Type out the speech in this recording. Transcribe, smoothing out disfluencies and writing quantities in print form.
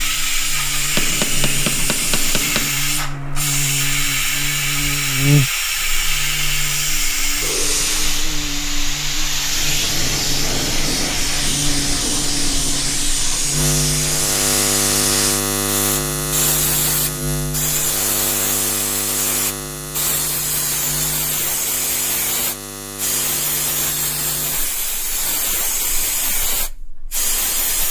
(no speech)